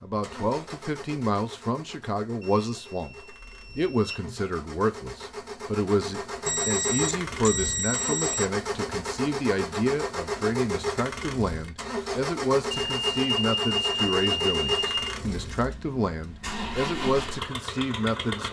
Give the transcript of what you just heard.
About 12 to 15 miles from Chicago was a swamp. It was considered worthless, but it was as easy for this natural mechanic to conceive the idea of draining this tract of land as it was to conceive methods to raise buildings in this tract of land, as it was to conceive methods